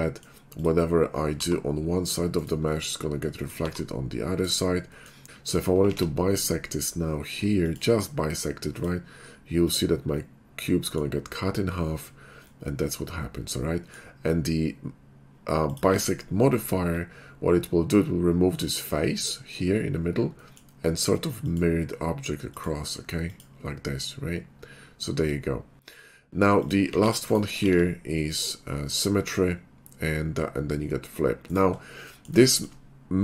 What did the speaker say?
that whatever I do on one side of the mesh is going to get reflected on the other side. So if I wanted to bisect this now here, just bisect it, right, you'll see that my cube's going to get cut in half, and that's what happens, all right? And the bisect modifier, what it will do, it will remove this face here in the middle and sort of mirror the object across, okay, like this, right? So there you go. Now the last one here is symmetry, and then you get flipped. Now this